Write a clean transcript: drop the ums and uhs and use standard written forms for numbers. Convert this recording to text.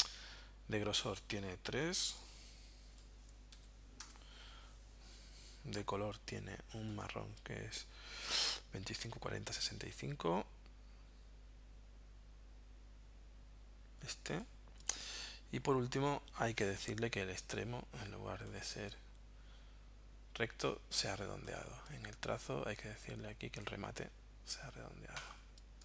De grosor tiene 3. De color tiene un marrón que es 25, 40, 65. Y por último hay que decirle que el extremo, en lugar de ser recto, sea redondeado. En el trazo hay que decirle aquí que el remate sea redondeado.